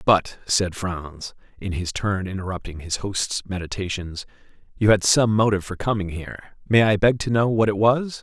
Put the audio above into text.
"But," said Franz, in his turn interrupting his host's meditations, "you had some motive for coming here. May I beg to know what it was?"